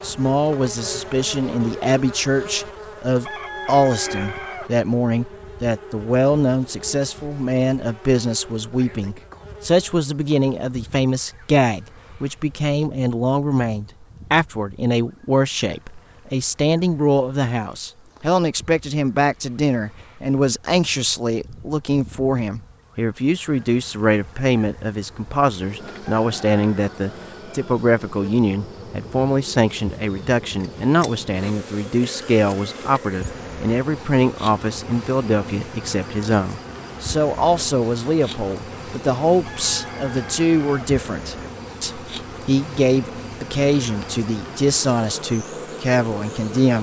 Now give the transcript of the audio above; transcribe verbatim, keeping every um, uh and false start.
Small was the suspicion in the Abbey Church of Alliston that morning that the well-known successful man of business was weeping. Such was the beginning of the famous "gag," which became, and long remained afterward in a worse shape, a standing rule of the house. Helen expected him back to dinner, and was anxiously looking for him. He refused to reduce the rate of payment of his compositors, notwithstanding that the Typographical Union had formally sanctioned a reduction, and notwithstanding that the reduced scale was operative in every printing office in Philadelphia except his own. So also was Leopold, but the hopes of the two were different. He gave occasion to the dishonest to cavil and condemn